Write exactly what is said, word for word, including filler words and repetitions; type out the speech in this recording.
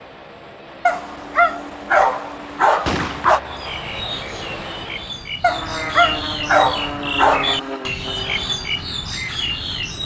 (no speech)